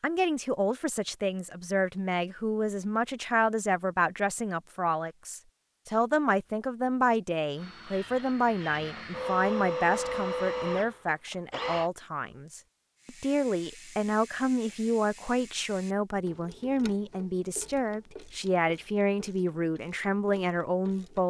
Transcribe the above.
I'm getting too old for such things, observed Meg, who was as much a child as ever about dressing up frolics. Tell them I think of them by day, pray for them by night, and find my best comfort in their affection at all times. Dearly, and I'll come if you are quite sure nobody will hear me and be disturbed, she added, fearing to be rude and trembling at her own bold